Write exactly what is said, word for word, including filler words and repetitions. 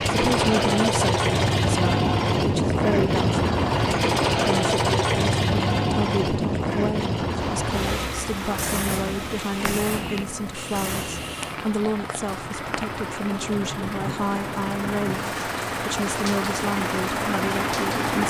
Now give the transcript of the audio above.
Suppose me to leave something as well, which is very doubtful. Then I should look into him and tell you the top of the way. His colleague stood back on the road behind a lawn innocent of flowers, and the lawn itself was protected from intrusion by a high iron railing, which Mister Milbur's landlord had erected in